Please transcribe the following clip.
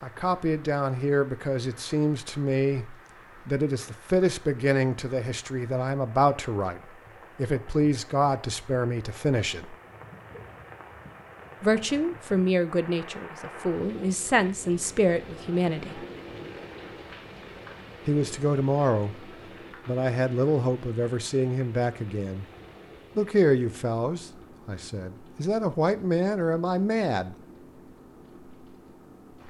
I copy it down here because it seems to me that it is the fittest beginning to the history that I am about to write, if it please God to spare me to finish it. Virtue, for mere good nature, is a fool, is sense and spirit with humanity. He was to go tomorrow, but I had little hope of ever seeing him back again. "Look here, you fellows," I said. "Is that a white man, or am I mad?"